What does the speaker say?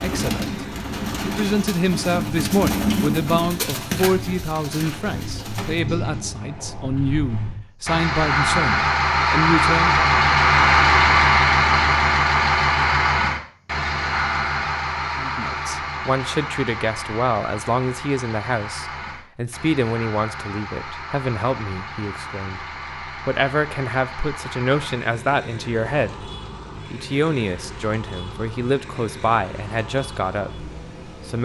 Excellent. He presented himself this morning with a bond of 40,000 francs, payable at sight on you, signed by Dussonne. In return, one should treat a guest well as long as he is in the house, and speed him when he wants to leave it. Heaven help me, he exclaimed. Whatever can have put such a notion as that into your head? Eteonius joined him, for he lived close by and had just got up.